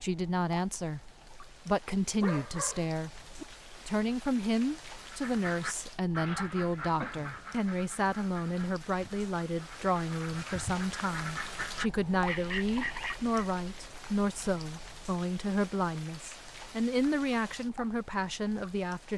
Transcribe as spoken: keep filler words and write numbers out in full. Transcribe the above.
She did not answer, but continued to stare, turning from him to the nurse and then to the old doctor. Henry sat alone in her brightly lighted drawing room for some time. She could neither read, nor write, nor sew, owing to her blindness, and in the reaction from her passion of the afternoon,